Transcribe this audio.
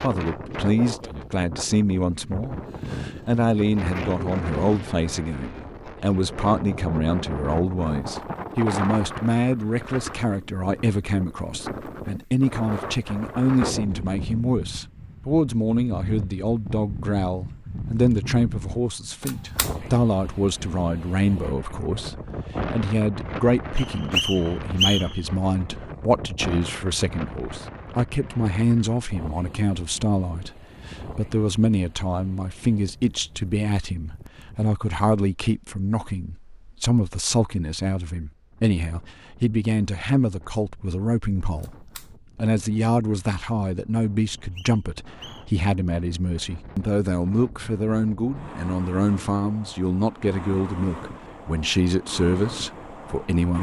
Father looked pleased and glad to see me once more, and Aileen had got on her old face again, and was partly come round to her old ways. He was the most mad, reckless character I ever came across, and any kind of checking only seemed to make him worse. Towards morning I heard the old dog growl, and then the tramp of a horse's feet. Starlight was to ride Rainbow, of course, and he had great picking before he made up his mind what to choose for a second horse. I kept my hands off him on account of Starlight, but there was many a time my fingers itched to be at him, and I could hardly keep from knocking some of the sulkiness out of him. Anyhow, he began to hammer the colt with a roping pole, and as the yard was that high that no beast could jump it, he had him at his mercy. Though they'll milk for their own good, and on their own farms, you'll not get a girl to milk when she's at service for anyone